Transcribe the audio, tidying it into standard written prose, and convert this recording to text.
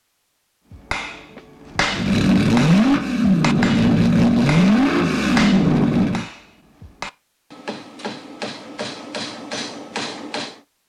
(no speech)